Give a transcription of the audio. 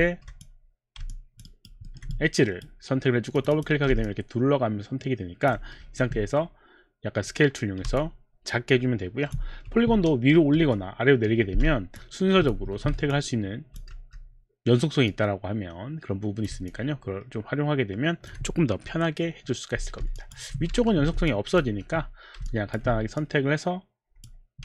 엣지를 선택을 해주고 더블 클릭하게 되면 이렇게 둘러가면서 선택이 되니까 이 상태에서 약간 스케일 툴 이용해서 작게 해주면 되고요. 폴리곤도 위로 올리거나 아래로 내리게 되면 순서적으로 선택을 할 수 있는 연속성이 있다라고 하면 그런 부분이 있으니까요. 그걸 좀 활용하게 되면 조금 더 편하게 해줄 수가 있을 겁니다. 위쪽은 연속성이 없어지니까 그냥 간단하게 선택을 해서